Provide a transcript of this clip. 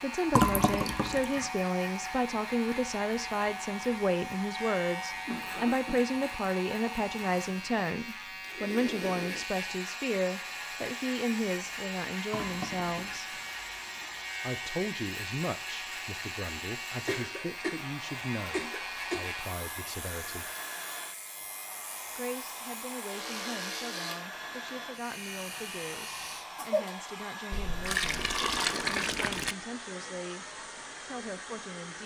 The timber merchant showed his feelings by talking with a satisfied sense of weight in his words, and by praising the party in a patronizing tone, when Winterbourne expressed his fear that he and his were not enjoying themselves. "I've told you as much, Mr. Grundle, as it is fit that you should know," I replied with severity. Grace had been away from home so long that she had forgotten the old figures, and hence did not join in the movement, and exclaimed contemptuously, "Tell her fortune indeed!